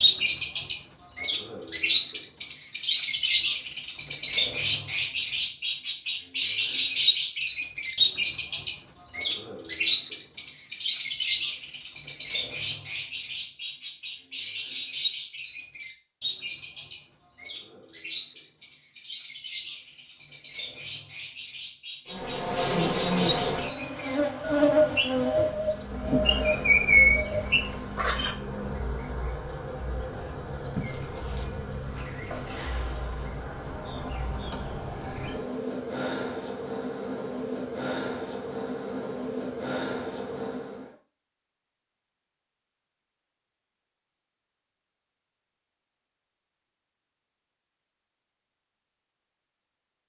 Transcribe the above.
(no speech)